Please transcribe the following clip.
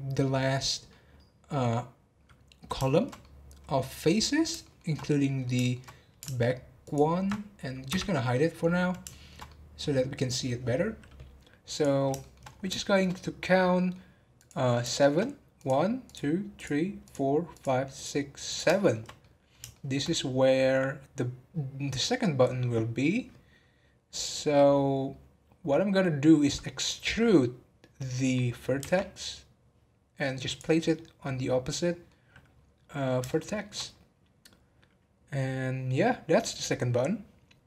the last column of faces, including the back one, and just gonna hide it for now so that we can see it better. So we're just going to count 7. 1, 2, 3, 4, 5, 6, 7. This is where the second button will be. So what I'm gonna do is extrude the vertex and just place it on the opposite vertex. And yeah, that's the second button.